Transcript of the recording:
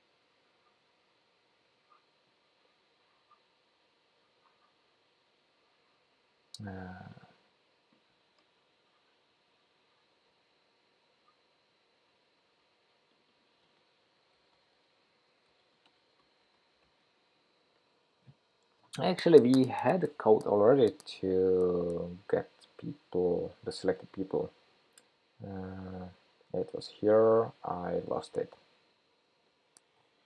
Actually, we had a code already to get people, the selected people. It was here. I lost it.